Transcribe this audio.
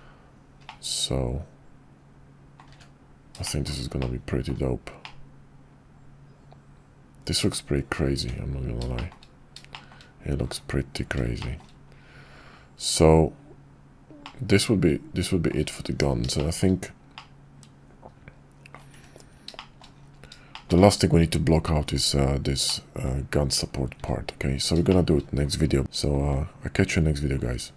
So I think this is gonna be pretty dope. This looks pretty crazy, I'm not gonna lie. It looks pretty crazy. So this would be it for the guns, and I think the last thing we need to block out is this gun support part. Okay, so we're gonna do it next video. So I'll catch you next video, guys.